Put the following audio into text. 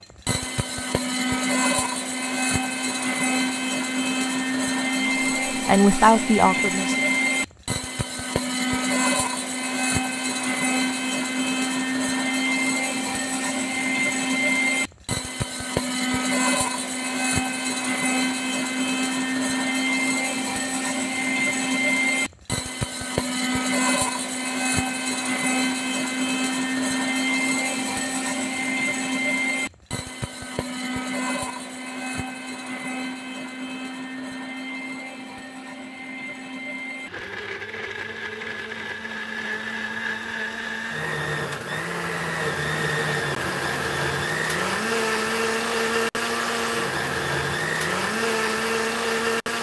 And without the awkwardness.